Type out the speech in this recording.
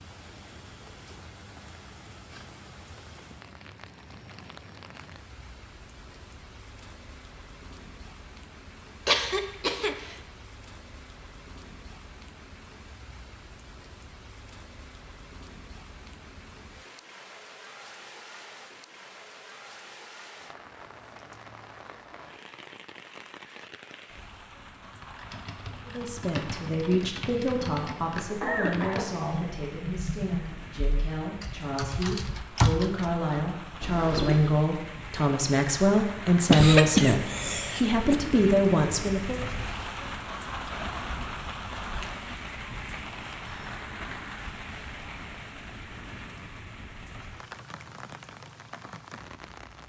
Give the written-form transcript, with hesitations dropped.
They sped till they reached the hilltop opposite the one where Saul had taken his stand. Jim Kell, Charles Heath, William Carlisle, Charles Ringgold, Thomas Maxwell, and Samuel Smith. He happened to be there once when the Philistines...